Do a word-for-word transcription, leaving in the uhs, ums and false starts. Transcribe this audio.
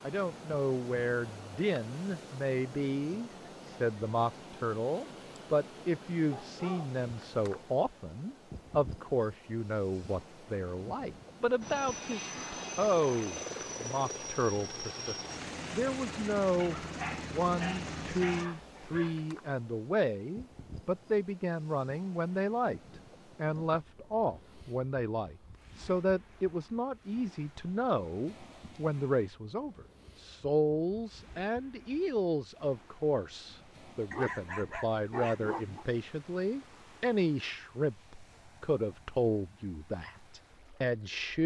I don't know where Din may be, said the Mock Turtle, but if you've seen them so often, of course you know what they're like. But about this... Oh, the Mock Turtle persisted. There was no one, two, three, and away, but they began running when they liked, and left off when they liked, so that it was not easy to know when the race was over. Soles and eels, of course, the Griffin replied rather impatiently. Any shrimp could have told you that. And should